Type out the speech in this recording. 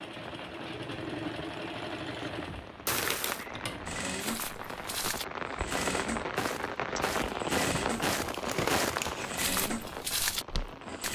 (no speech)